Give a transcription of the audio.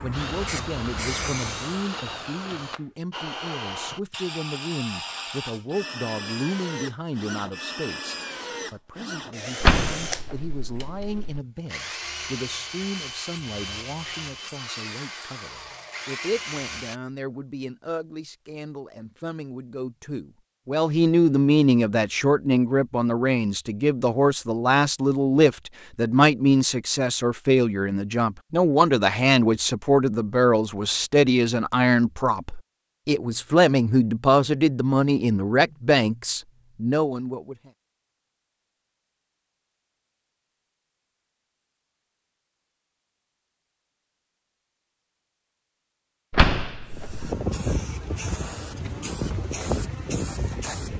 When he woke again, it was from a dream of fleeing through empty air, swifter than the wind, with a wolf dog looming behind him out of space. But presently he found that he was lying in a bed, with a stream of sunlight washing across a white coverlet. If it went down, there would be an ugly scandal, and Thumbling would go too. Well he knew the meaning of that shortening grip on the reins to give the horse the last little lift that might mean success or failure in the jump. No wonder the hand which supported the barrels was steady as an iron prop. It was Fleming who deposited the money in the wrecked banks, knowing what would happen.